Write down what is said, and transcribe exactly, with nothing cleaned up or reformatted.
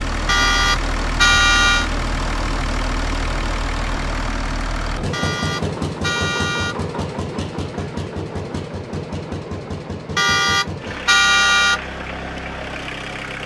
(no speech)